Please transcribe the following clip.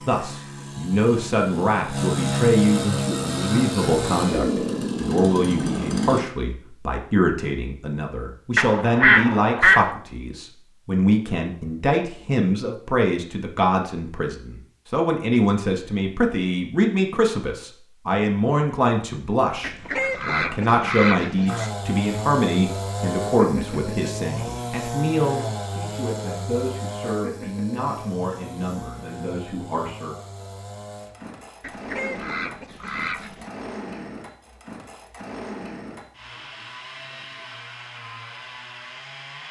Thus, no sudden rash will betray you into unreasonable conduct, nor will you behave harshly by irritating another. We shall then be like Socrates, when we can indite hymns of praise to the gods in prison. So when anyone says to me, "Prithee, read me Chrysippus," I am more inclined to blush, and I cannot show my deeds to be in harmony and accordance with his saying. At meals, see to it that those who serve be not more in number than those who are served.